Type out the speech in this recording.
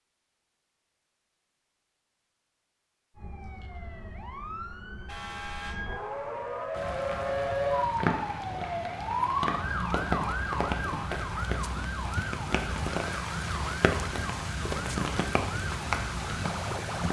(no speech)